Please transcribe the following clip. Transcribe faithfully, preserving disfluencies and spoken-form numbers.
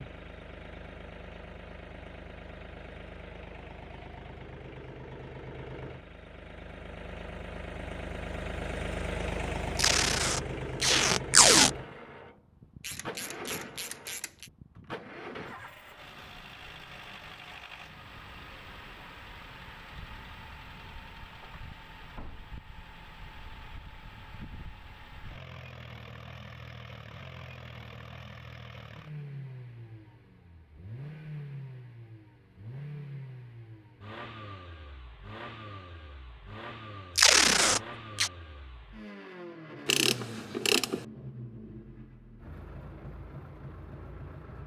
(no speech)